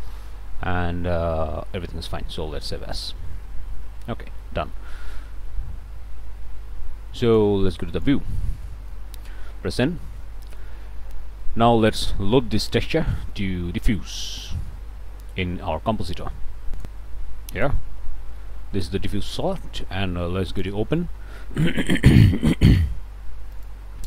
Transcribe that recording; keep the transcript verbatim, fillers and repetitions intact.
and uh, everything is fine. So let's save as. Okay, done. So let's go to the view, press N. Now let's load this texture to diffuse in our compositor. Here, this is the diffuse sort, and uh, let's go to open.